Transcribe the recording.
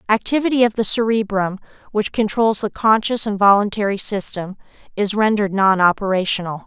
Activity of the cerebrum, which controls the conscious and voluntary system, is rendered non-operational.